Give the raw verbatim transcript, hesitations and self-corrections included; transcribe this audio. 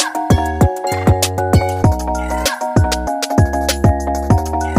(no speech)